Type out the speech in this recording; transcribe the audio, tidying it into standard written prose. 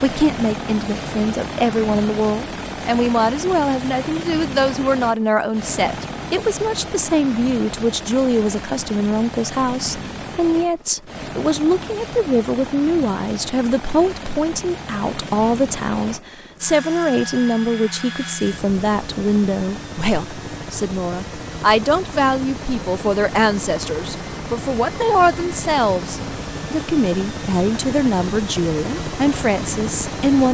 We can't make intimate friends of everyone in the world, and we might as well have nothing to do with those who are not in our own set. It was much the same view to which Julia was accustomed in her uncle's house, and yet it was looking at the river with new eyes to have the poet pointing out all the towns, 7 or 8 in number, which he could see from that window. "Well," said Nora, "I don't value people for their ancestors, but for what they are themselves." The committee, adding to their number Julia and Frances and one